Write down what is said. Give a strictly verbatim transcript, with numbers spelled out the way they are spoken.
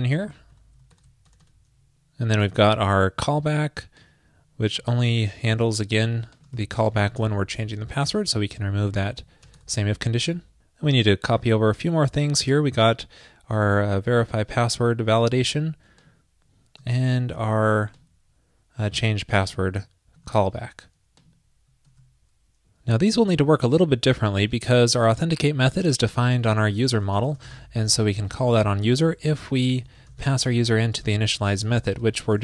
here. And then we've got our callback, which only handles, again, the callback when we're changing the password, so we can remove that same if condition. And we need to copy over a few more things here. We got our uh, verify password validation and our uh, change password callback. Now these will need to work a little bit differently because our authenticate method is defined on our user model, and so we can call that on user if we pass our user into the initialize method, which we're